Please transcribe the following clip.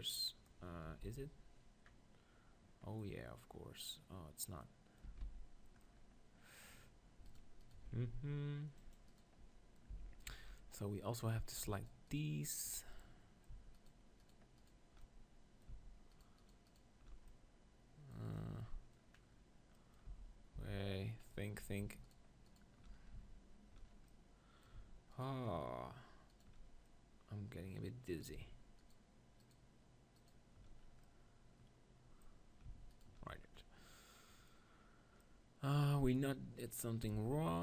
Is it? Oh yeah, of course. Oh, it's not. So we also have to select these. Wait, think. Oh, I'm getting a bit dizzy. Right. We not did something wrong.